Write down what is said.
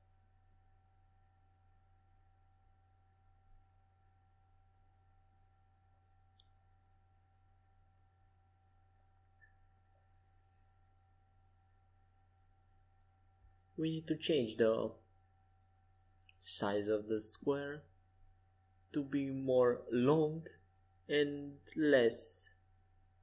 We need to change the size of the square to be more long and less